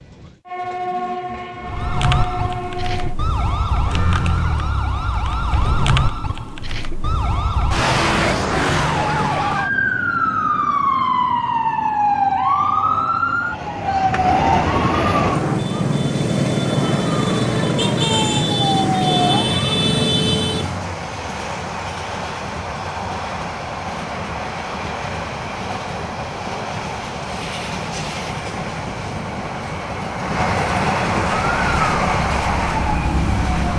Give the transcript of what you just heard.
(no speech)